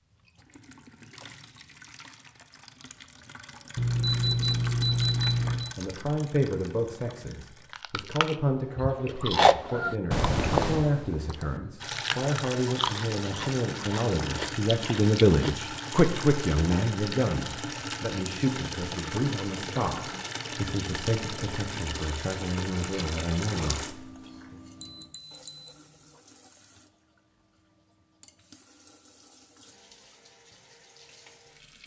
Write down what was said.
And the prime favourite of both sexes was called upon to carve the pig at the court dinner. Not long after this occurrence, Squire Hardy went to hear an itinerant phrenologist who lectured in the village. "Quick, quick, young man, your gun. Let me shoot you so as to breathe on the spot. This is the safest protection for a travelling young girl that I know of."